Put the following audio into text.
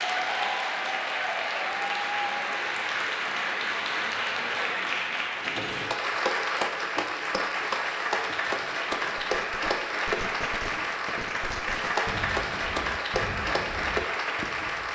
(no speech)